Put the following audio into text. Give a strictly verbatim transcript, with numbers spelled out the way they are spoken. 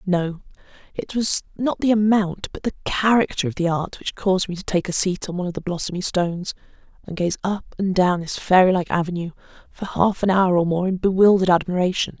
No, it was not the amount, but the character of the art which caused me to take a seat on one of the blossomy stones, and gaze up and down this fairy-like avenue for half an hour or more in bewildered admiration.